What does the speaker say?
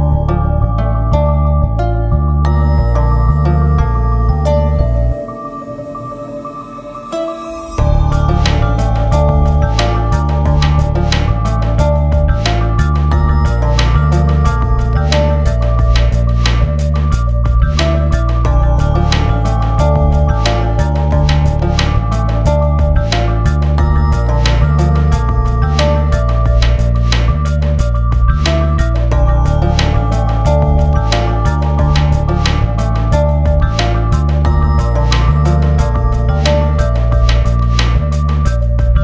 (no speech)